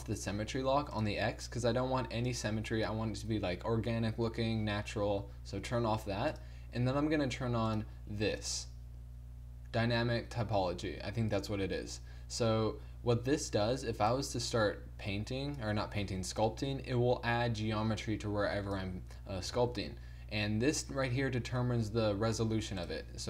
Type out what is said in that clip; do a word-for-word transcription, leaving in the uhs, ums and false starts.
the symmetry lock on the X because I don't want any symmetry. I want it to be like organic looking, natural, so turn off that. And then I'm going to turn on this, dynamic typology. I think that's what it is. So what this does, if I was to start painting, or not painting, sculpting, it will add geometry to wherever I'm uh, sculpting. And this right here determines the resolution of it. So